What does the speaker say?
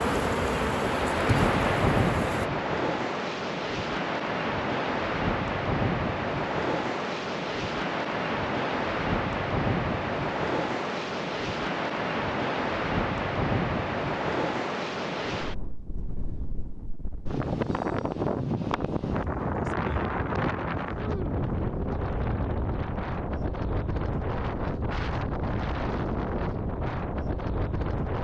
(no speech)